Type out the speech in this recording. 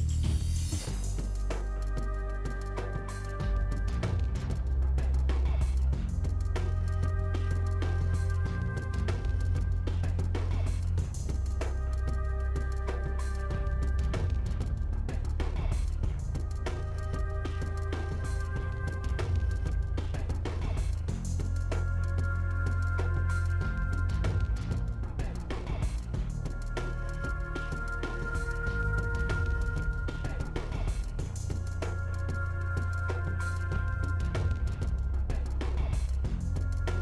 (no speech)